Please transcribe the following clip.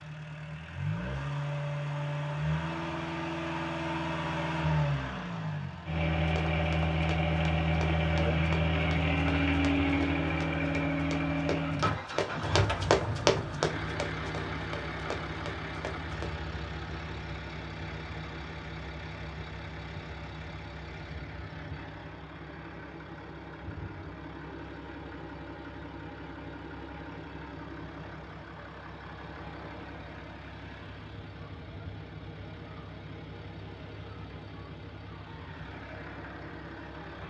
(no speech)